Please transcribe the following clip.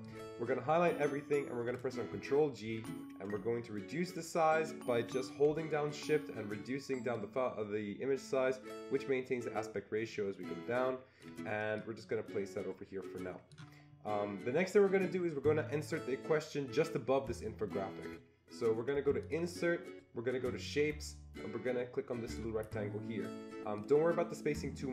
We're going to highlight everything and we're going to press on Ctrl G, and we're going to reduce the size by just holding down Shift and reducing down the image size, which maintains the aspect ratio as we go down, and we're just going to place that over here for now. The next thing we're going to do is we're going to insert the question just above this infographic. So we're going to go to Insert, we're going to go to Shapes, and we're going to click on this little rectangle here. Don't worry about the spacing too